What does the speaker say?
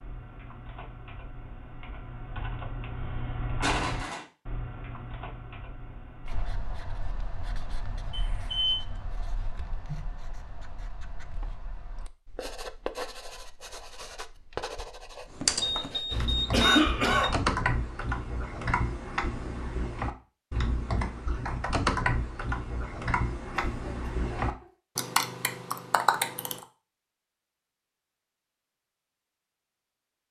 (no speech)